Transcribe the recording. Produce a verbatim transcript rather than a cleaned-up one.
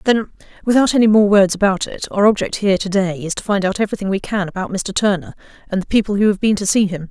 Then, without any more words about it, our object here today is to find out everything we can about Mister Turner and the people who have been to see him.